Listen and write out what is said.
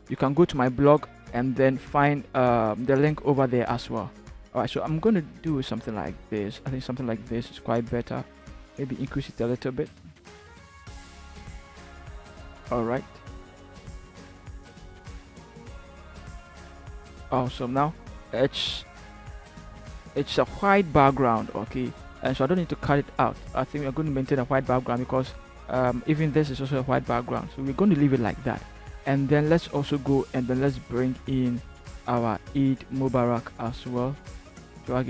you can go to my blog and then find the link over there as well. Alright, so I'm going to do something like this. I think something like this is quite better. Maybe increase it a little bit. Alright. Awesome. Now it's a white background, okay, and so I don't need to cut it out. I think we're going to maintain a white background because even this is also a white background, so we're going to leave it like that. And then let's also go and then let's bring in our Eid Mubarak as well. Drag